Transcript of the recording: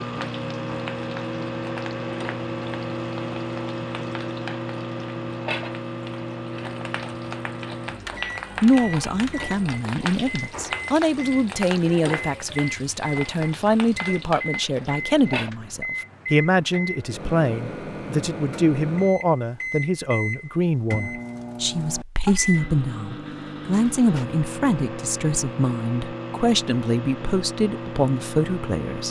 Nor was I the cameraman in evidence. Unable to obtain any other facts of interest, I returned finally to the apartment shared by Kennedy and myself. He imagined, it is plain, that it would do him more honour than his own green one. She was pacing up and down, glancing about in frantic distress of mind. Questionably be posted upon the photoclayers.